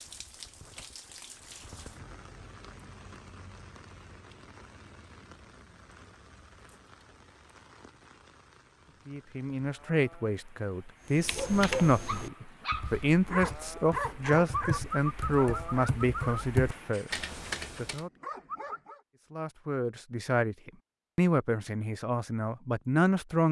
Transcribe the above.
Keep him in a strait-waistcoat. This must not be. The interests of justice and truth must be considered first. The thought his last words decided him. Many weapons in his arsenal, but none strong